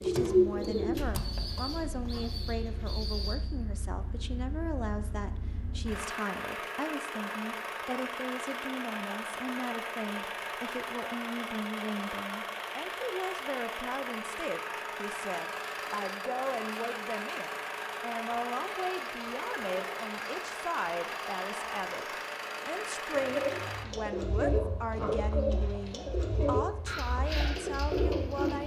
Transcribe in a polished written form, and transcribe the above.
more than ever. Mama is only afraid of her overworking herself, but she never allows that she is tired. I was thinking that if there is a dream on us, I'm not afraid if it will only bring a rainbow. And he was very proud and stiff. He said, I'd go and work them in. And a long way beyond it, on each side, Alice added. In spring, when woods are getting green, I'll try and tell you what I